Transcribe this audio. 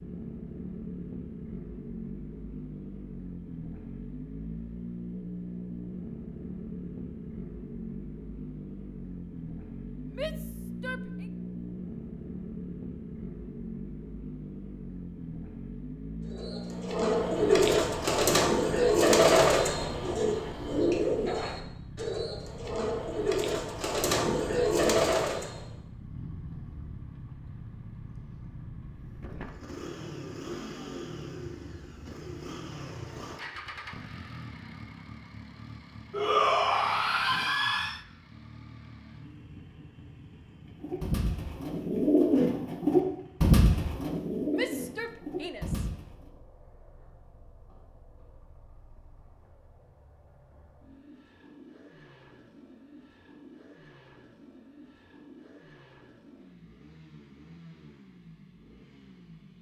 (no speech)